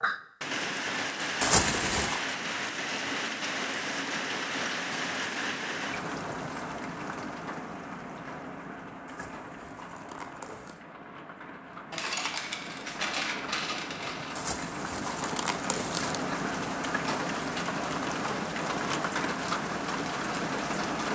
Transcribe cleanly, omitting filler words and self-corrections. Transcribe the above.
(no speech)